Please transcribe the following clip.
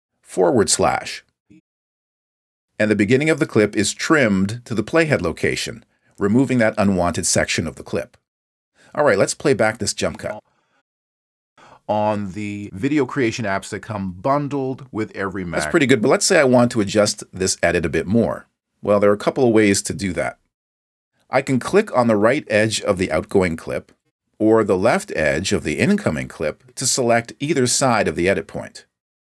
/, and the beginning of the clip is trimmed to the playhead location, removing that unwanted section of the clip. All right, let's play back this jump cut. On the video creation apps that come bundled with every Mac. That's pretty good, but let's say I want to adjust this edit a bit more. Well, there are a couple of ways to do that. I can click on the right edge of the outgoing clip or the left edge of the incoming clip to select either side of the edit point.